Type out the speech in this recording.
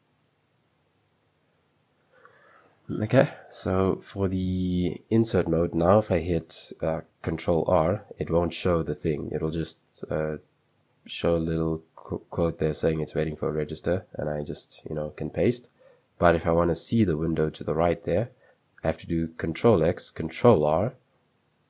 Okay, so for the insert mode, now if I hit Control R, it won't show the thing. It'll just show a little quote there saying it's waiting for a register, and I just, can paste. But if I want to see the window to the right there, I have to do Control X, Control R,